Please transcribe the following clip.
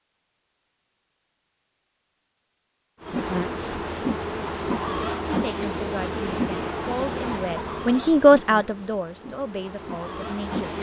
Taken to guide him against cold and wet when he goes out of doors to obey the calls of nature.